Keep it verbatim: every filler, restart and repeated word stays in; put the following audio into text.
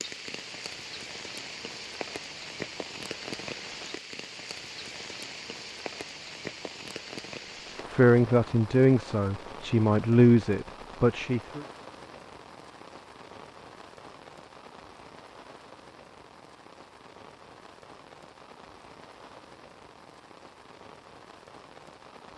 fearing that in doing so she might lose it, but she threw